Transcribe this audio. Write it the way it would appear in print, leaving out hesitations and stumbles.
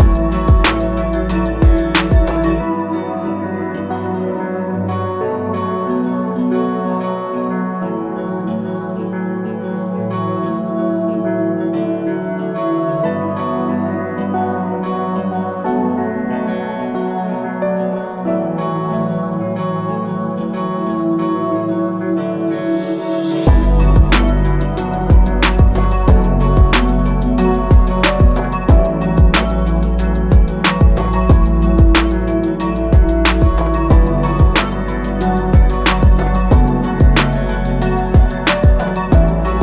(no speech)